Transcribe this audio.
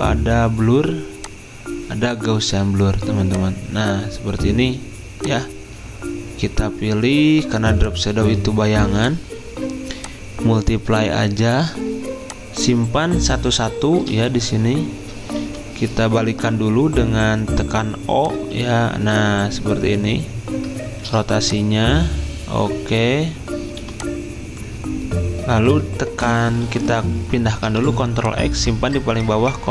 ada blur, ada Gaussian blur teman-teman. Nah seperti ini ya, kita pilih karena drop shadow itu bayangan, multiply aja, simpan satu-satu ya. Di sini kita balikan dulu dengan tekan O ya. Nah seperti ini rotasinya. Oke, lalu kita pindahkan dulu Ctrl X, simpan di paling bawah